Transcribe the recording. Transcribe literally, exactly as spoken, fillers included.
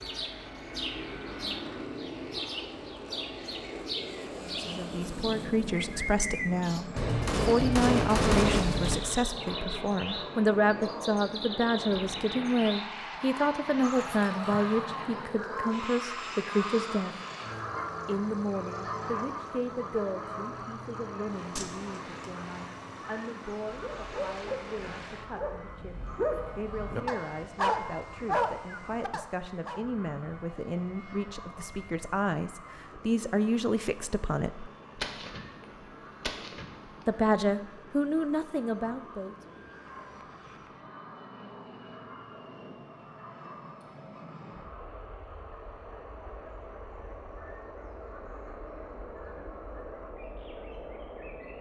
These poor creatures expressed it now. Forty-nine operations were successfully performed. When the rabbit saw that the badger was getting well, he thought of another plan by which he could compass the creature's death. In the morning, the witch gave the girl three pieces of linen to use as their knife, and the boy a pile of wood to cut on the chip. Gabriel theorized, not without truth, that in quiet discussion of any matter within reach of the speaker's eyes, these are usually fixed upon it. The badger, who knew nothing about boats,